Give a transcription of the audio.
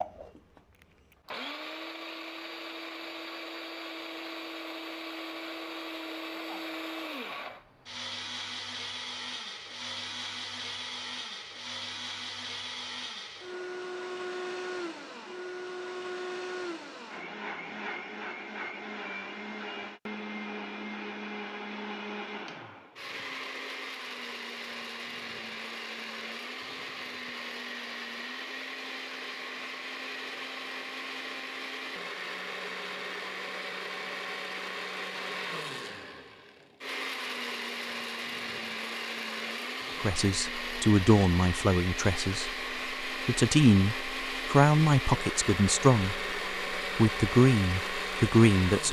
Cresses to adorn my flowing tresses, the tatine crown my pockets good and strong, with the green that's